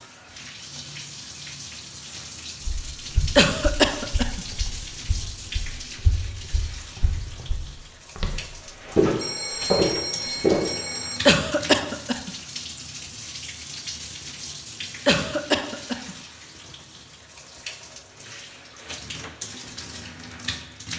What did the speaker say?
(no speech)